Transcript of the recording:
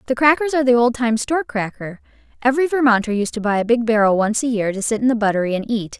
The crackers are the old-time store cracker. Every Vermonter used to buy a big barrel once a year to sit in the buttery and eat.